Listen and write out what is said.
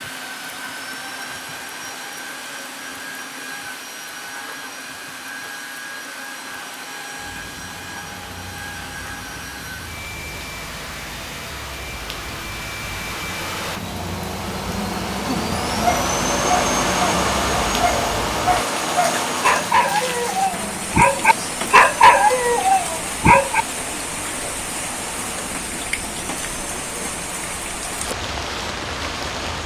(no speech)